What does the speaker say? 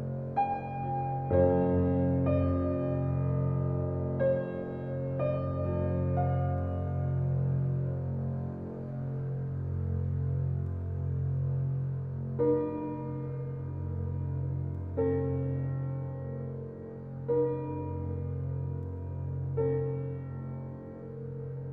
(no speech)